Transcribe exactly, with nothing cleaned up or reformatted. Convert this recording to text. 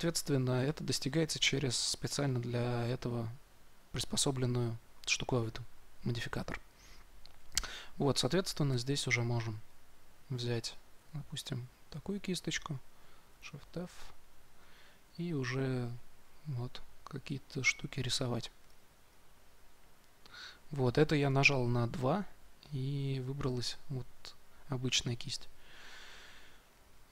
Соответственно, это достигается через специально для этого приспособленную штуковину, модификатор. Вот, соответственно, здесь уже можем взять, допустим, такую кисточку, Shift F, и уже вот какие-то штуки рисовать. Вот, это я нажал на два, и выбралась вот обычная кисть.